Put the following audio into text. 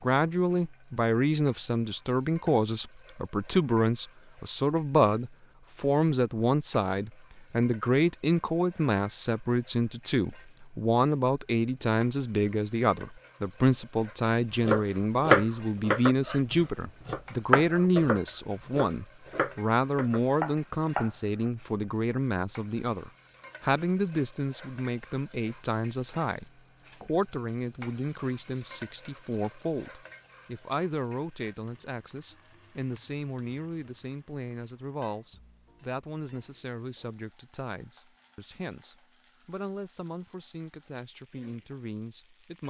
Gradually, by reason of some disturbing causes, a protuberance, a sort of bud, forms at one side, and the great inchoate mass separates into two, one about 80 times as big as the other. The principal tide-generating bodies will be Venus and Jupiter, the greater nearness of one, rather more than compensating for the greater mass of the other. Having the distance would make them 8 times as high. Quartering it would increase them 64-fold. If either rotate on its axis, in the same or nearly the same plane as it revolves, that one is necessarily subject to tides. Hence, but unless some unforeseen catastrophe intervenes, it must